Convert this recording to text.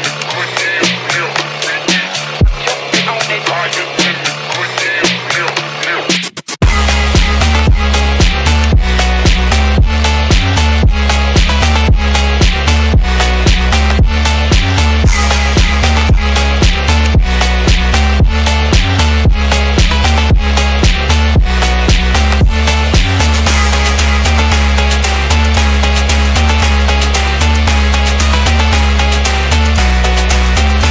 (no speech)